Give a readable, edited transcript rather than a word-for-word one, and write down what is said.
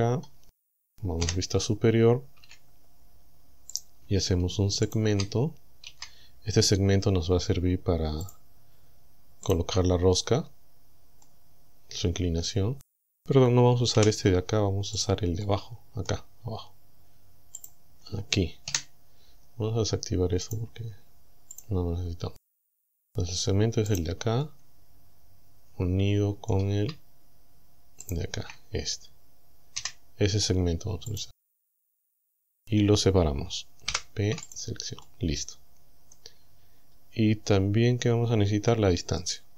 Vamos a vista superior y hacemos un segmento. Este segmento nos va a servir para colocar la rosca, su inclinación. Perdón, no vamos a usar este de acá, vamos a usar el de abajo, acá, abajo. Aquí. Vamos a desactivar esto porque no lo necesitamos. Entonces el segmento es el de acá, unido con el de acá, este. Ese segmento vamos a usar. Y lo separamos. P, selección, listo. Y también que vamos a necesitar la distancia.